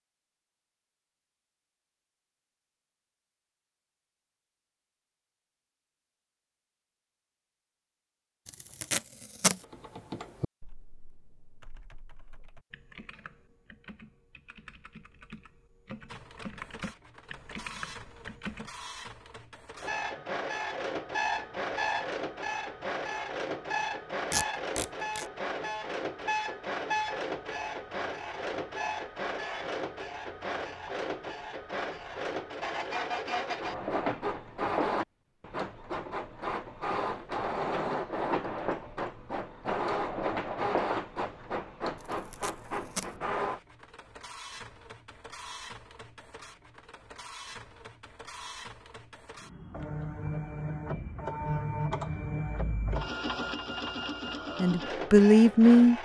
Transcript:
And believe me,